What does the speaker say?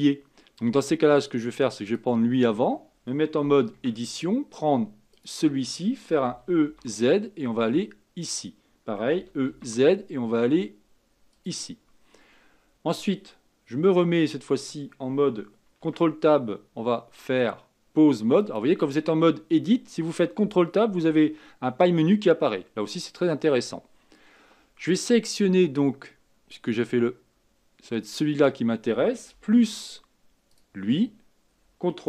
Donc dans ces cas-là, ce que je vais faire, c'est que je vais prendre lui avant, me mettre en mode édition, prendre celui-ci, faire un EZ et on va aller ici. Pareil, EZ et on va aller ici. Ensuite, je me remets cette fois-ci en mode CTRL-TAB, on va faire pause mode. Alors vous voyez, quand vous êtes en mode Edit, si vous faites CTRL-TAB, vous avez un paille menu qui apparaît. Là aussi, c'est très intéressant. Je vais sélectionner donc, puisque j'ai fait ça va être celui-là qui m'intéresse, plus lui, CTRL